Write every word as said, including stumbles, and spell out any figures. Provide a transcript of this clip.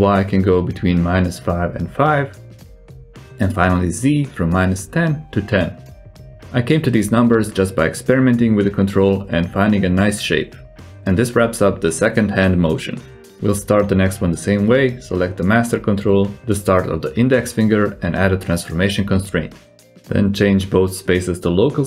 y can go between minus five and five, and finally z from minus ten to ten. I came to these numbers just by experimenting with the control and finding a nice shape. And this wraps up the second hand motion. We'll start the next one the same way, select the master control, the start of the index finger, and add a transformation constraint. Then change both spaces to local